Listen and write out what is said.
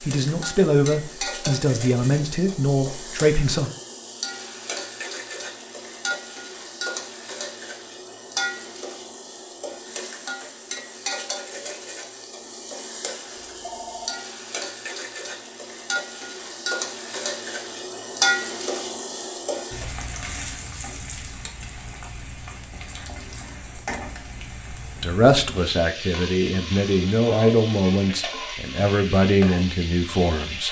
He does not spill over, as does the Alimentative nor Draping Song. The restless activity admitting no idle moments and ever budding into new forms.